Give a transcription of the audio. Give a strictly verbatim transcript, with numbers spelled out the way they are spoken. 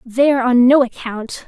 There on no account.